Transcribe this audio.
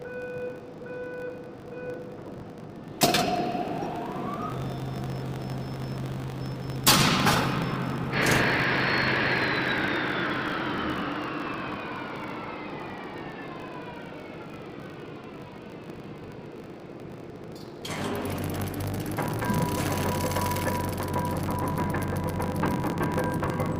(no speech)